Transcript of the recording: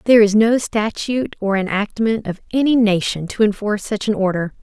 There is no statute or enactment of any nation to enforce such an order.